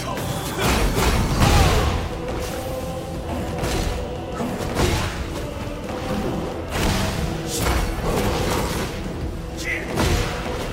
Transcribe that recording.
(no speech)